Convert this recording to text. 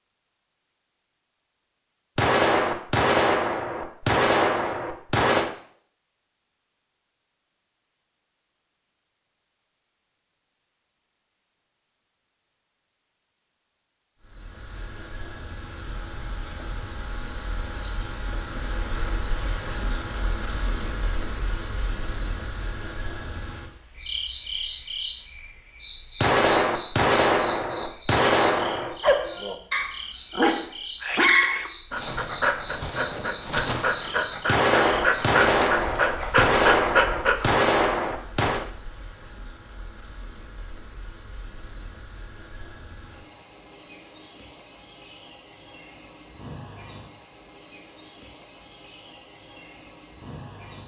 (no speech)